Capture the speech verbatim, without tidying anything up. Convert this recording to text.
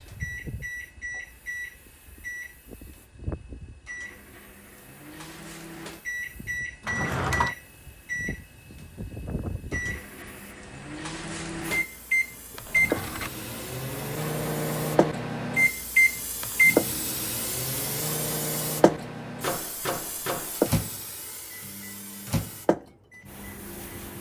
(no speech)